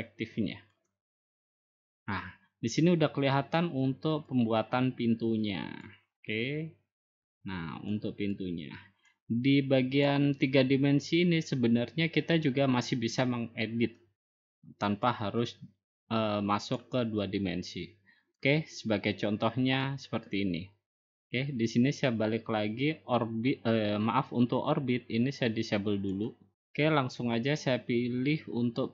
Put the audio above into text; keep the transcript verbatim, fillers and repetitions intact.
perspektifnya. Nah, di sini udah kelihatan untuk pembuatan pintunya. Oke. Nah, untuk pintunya. Di bagian tiga dimensi ini sebenarnya kita juga masih bisa mengedit tanpa harus e, masuk ke dua dimensi. Oke, sebagai contohnya seperti ini. Oke, di sini saya balik lagi orbit e, maaf untuk orbit ini saya disable dulu. Oke, langsung aja saya pilih untuk